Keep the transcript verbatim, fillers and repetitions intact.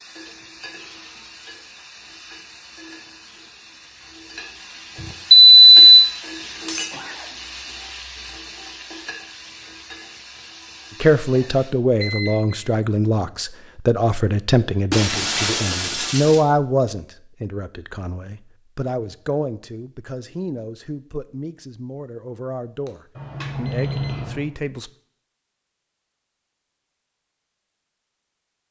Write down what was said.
Carefully tucked away the long straggling locks that offered a tempting advantage to the enemy. No, I wasn't, interrupted Conway. But I was going to, because he knows who put Meeks's mortar over our door. An egg, three tablespoons.